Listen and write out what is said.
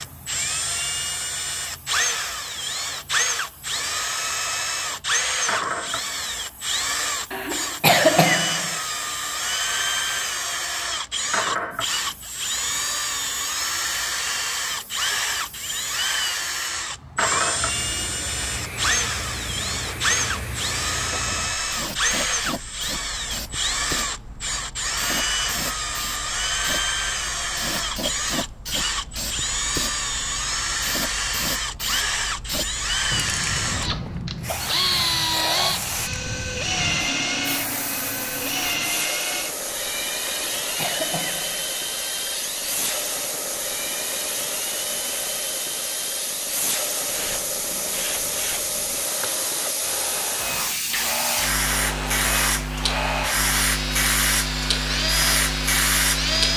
(no speech)